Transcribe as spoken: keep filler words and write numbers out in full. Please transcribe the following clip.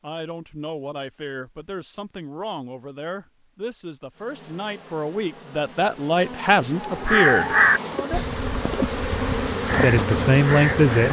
I don't know what I fear, but there's something wrong over there. This is the first night for a week that that light hasn't appeared. That is the same length as it.